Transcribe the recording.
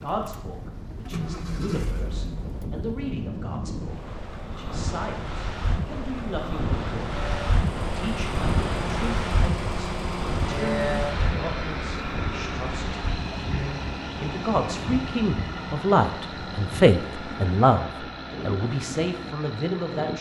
God's book, which is the universe, and the reading of God's book, which is science, can do nothing but good. Teach people true kindness, material, tolerance, and trust into God's free kingdom of light and faith and love, and will be safe from the venom of that